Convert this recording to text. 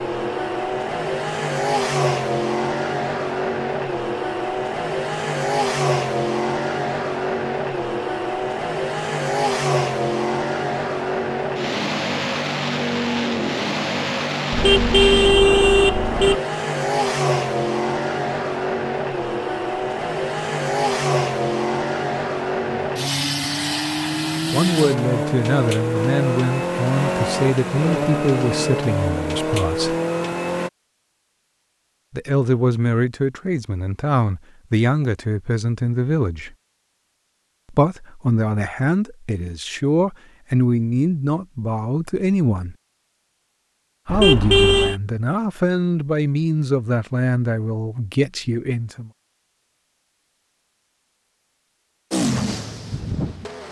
One word led to another, and the man went on to say that many people were settling in those parts. The elder was married to a tradesman in town, the younger to a peasant in the village. But, on the other hand, it is sure, and we need not bow to anyone. I'll give you land enough, and by means of that land I will get you into